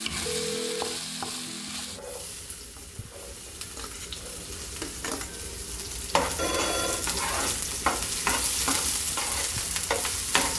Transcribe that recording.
(no speech)